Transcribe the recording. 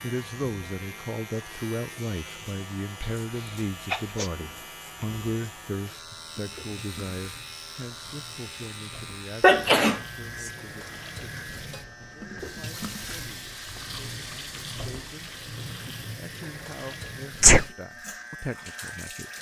It is those that are called up throughout life by the imperative needs of the body. Hunger, thirst, sexual desire. Hence, this fulfillment can react to technical methods.